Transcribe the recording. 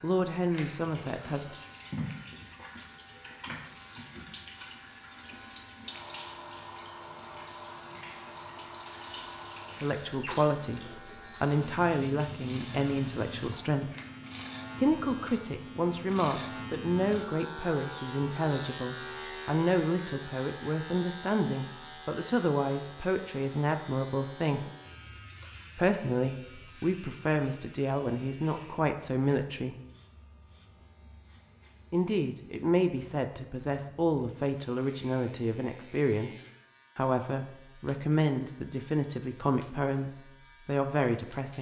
Lord Henry Somerset has... intellectual quality and entirely lacking in any intellectual strength. A cynical critic once remarked that no great poet is intelligible and no little poet worth understanding, but that otherwise poetry is an admirable thing. Personally, we prefer Mr. Dalziel when he is not quite so military. Indeed, it may be said to possess all the fatal originality of inexperience. However, recommend the definitively comic poems. They are very depressing.